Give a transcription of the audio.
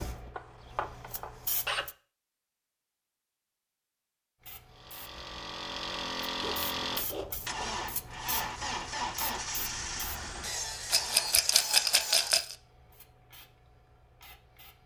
(no speech)